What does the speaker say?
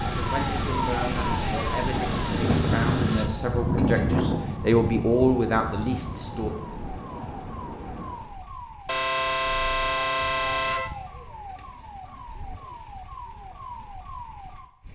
Everything is being found, and there's several conjectures they will be all without the least distortion.